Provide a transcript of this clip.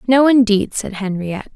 "No, indeed," said Henriette.